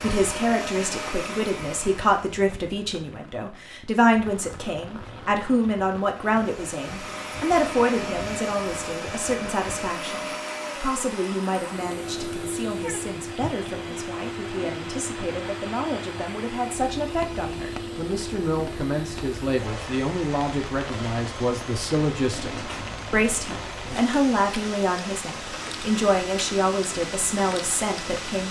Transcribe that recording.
With his characteristic quick-wittedness, he caught the drift of each innuendo, divined whence it came, at whom and on what ground it was aimed, and that afforded him, as it always did, a certain satisfaction. Possibly he might have managed to conceal his sins better from his wife if he had anticipated that the knowledge of them would have had such an effect on her. When Mr. Mill commenced his labors, the only logic recognized was the syllogistic. Braced him, and hung laughingly on his neck, enjoying, as she always did, the smell of scent that came